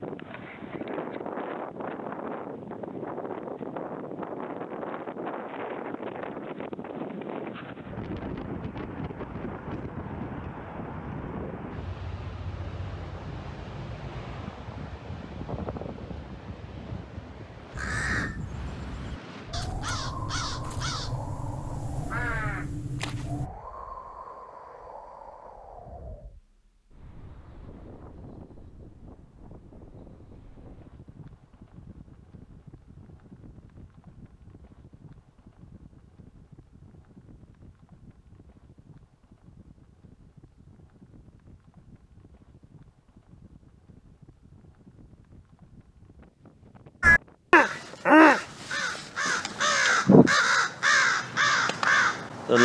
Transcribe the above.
(no speech)